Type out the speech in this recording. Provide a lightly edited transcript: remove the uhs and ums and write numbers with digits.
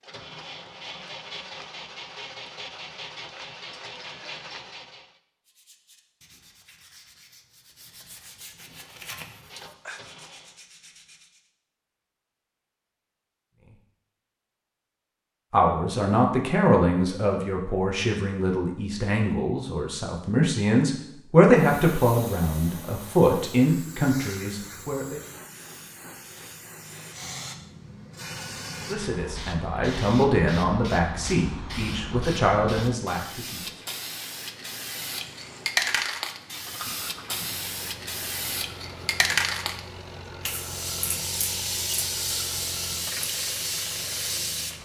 Ours are not the carolings of your poor shivering little East Angles or South Mercians, where they have to plod round afoot in countries where they... Lycidas and I tumbled in on the back seat, each with a child in his lap to eat.